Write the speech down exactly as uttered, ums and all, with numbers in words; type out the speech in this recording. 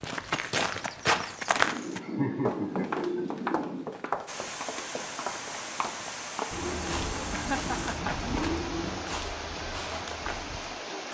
(no speech)